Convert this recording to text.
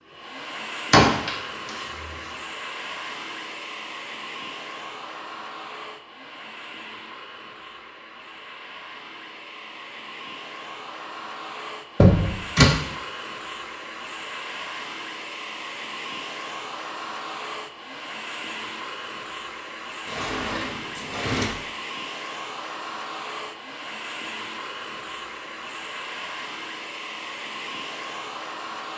(no speech)